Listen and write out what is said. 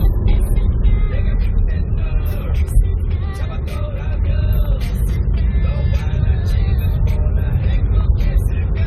(no speech)